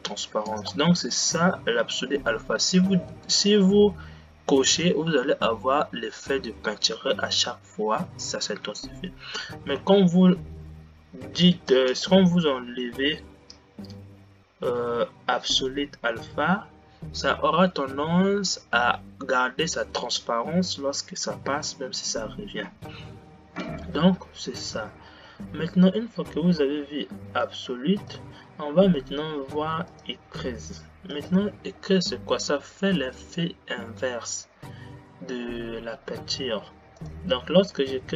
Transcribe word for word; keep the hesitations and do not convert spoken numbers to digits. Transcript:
transparence. Donc c'est ça l'absolu alpha. Si vous si vous cochez, vous allez avoir l'effet de peinture à chaque fois ça s'intensifie. Mais quand vous dites euh, quand vous enlevez euh, absolute alpha, ça aura tendance à garder sa transparence lorsque ça passe, même si ça revient. Donc c'est ça. Maintenant, une fois que vous avez vu absolute, on va maintenant voir écrase. Maintenant, écrase c'est quoi? Ça fait l'effet inverse de la peinture. Donc lorsque je